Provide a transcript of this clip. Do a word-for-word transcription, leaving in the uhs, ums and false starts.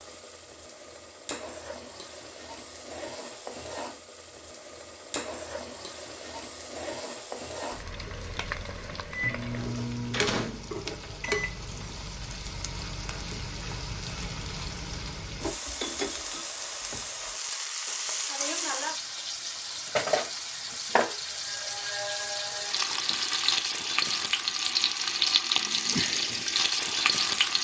(no speech)